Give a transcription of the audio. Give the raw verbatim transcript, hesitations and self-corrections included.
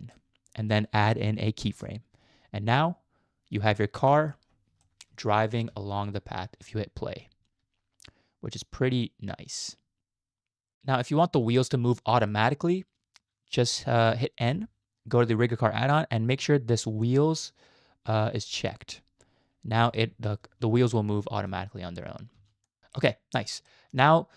and then add in a keyframe. And now you have your car driving along the path if you hit play, which is pretty nice. Now, if you want the wheels to move automatically, just uh, hit N, go to the Rigger Car add-on, and make sure this wheels uh, is checked. Now it the, the wheels will move automatically on their own. Okay, nice. Now